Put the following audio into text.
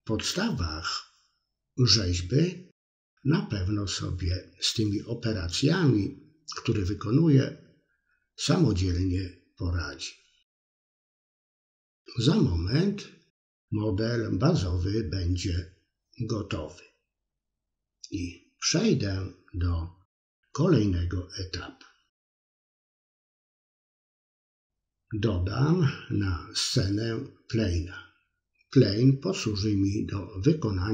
podstawach rzeźby na pewno sobie z tymi operacjami, które wykonuje, samodzielnie poradzi. Za moment model bazowy będzie gotowy i przejdę do kolejnego etapu. Dodam na scenę plane'a. Plane posłuży mi do wykonania